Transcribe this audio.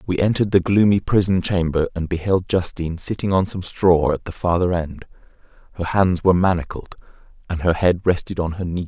We entered the gloomy prison chamber and beheld Justine sitting on some straw at the farther end. Her hands were manacled, and her head rested on her knee.